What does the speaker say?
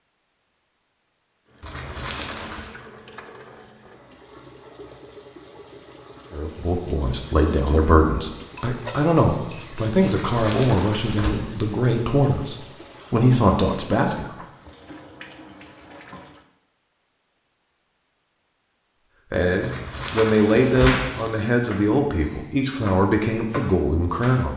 Both boys laid down their burdens. I don't know, but I think the car of ore rushing down the grade toward us when he saw Dot's basket. And when they laid them on the heads of the old people, each flower became a golden crown.